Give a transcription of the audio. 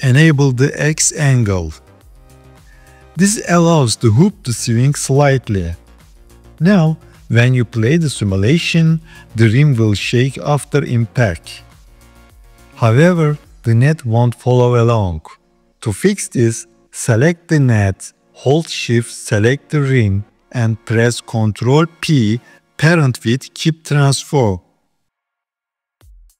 enable the X angle. This allows the hoop to swing slightly. Now, when you play the simulation, the rim will shake after impact. However, the net won't follow along. To fix this, select the net, hold Shift, select the rim, and press Ctrl P, parent with Keep Transfer.